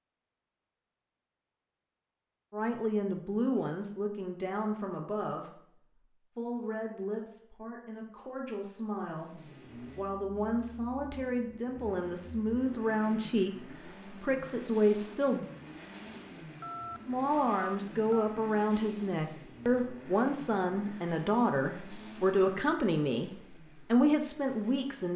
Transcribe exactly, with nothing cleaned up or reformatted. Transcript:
brightly into blue ones looking down from above. Full red lips part in a cordial smile, while the one solitary dimple in the smooth round cheek pricks its way still. Small arms go up around his neck. One son and a daughter were to accompany me, and we had spent weeks in